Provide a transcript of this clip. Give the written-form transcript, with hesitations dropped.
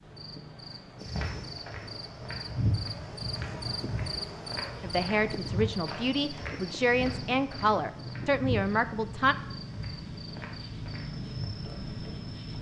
Of the hair to its original beauty, luxuriance, and color. Certainly a remarkable time.